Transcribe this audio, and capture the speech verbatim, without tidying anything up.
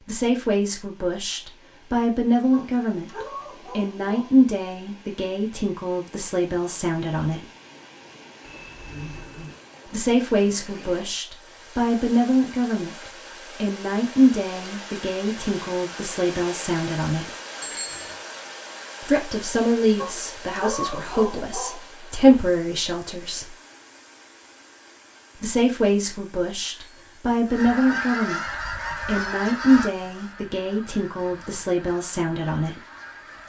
The safe ways were bushed by a benevolent government, and night and day the gay tinkle of the sleigh bells sounded on it. The safe ways were bushed by a benevolent government, and night and day the gay tinkle of the sleigh bells sounded on it. Stripped of summer leaves, the houses were hopeless, temporary shelters. The safe ways were bushed by a benevolent government, and night and day the gay tinkle of the sleigh bells sounded on it.